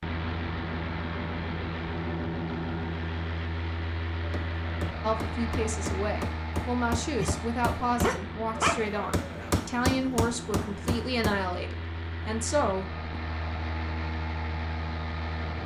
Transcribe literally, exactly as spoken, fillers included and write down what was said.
A few paces away, while Malchus, without pausing, walked straight on. Italian horse were completely annihilated, and so,